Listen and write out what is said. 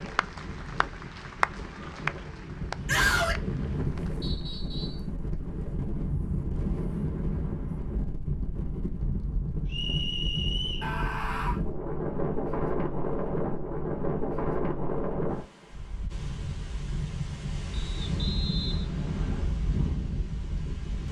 (no speech)